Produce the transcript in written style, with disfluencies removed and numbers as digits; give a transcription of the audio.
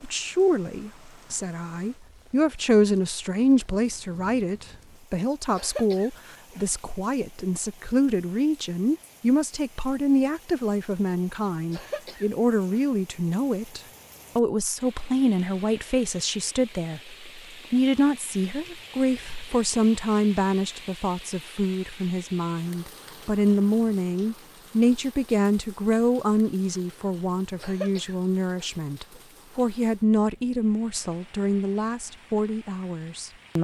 "But surely," said I, "you have chosen a strange place to write it. The Hilltop School, this quiet and secluded region. You must take part in the active life of mankind in order really to know it." Oh, it was so plain in her white face as she stood there. "And you did not see her?" Grief for some time banished the thoughts of food from his mind. But in the morning, nature began to grow uneasy for want of her usual nourishment, for he had not eaten a morsel during the last 40 hours.